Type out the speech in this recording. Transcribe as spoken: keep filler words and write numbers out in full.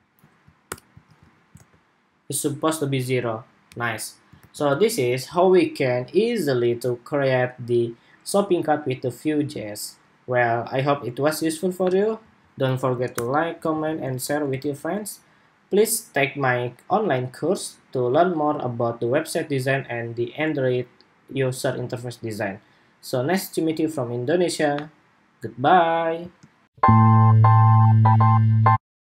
It's supposed to be zero. Nice. So this is how we can easily to create the shopping cart with the Vue.js. Well, I hope it was useful for you. Don't forget to like, comment, and share with your friends. Please take my online course to learn more about the website design and the Android user interface design. So nice to meet you from Indonesia. Goodbye.